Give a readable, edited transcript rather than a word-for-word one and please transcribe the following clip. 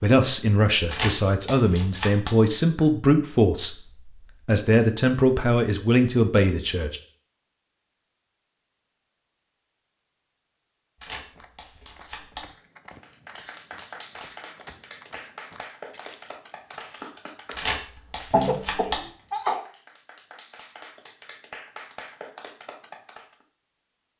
With us in Russia, besides other means, they employ simple brute force, as there the temporal power is willing to obey the Church.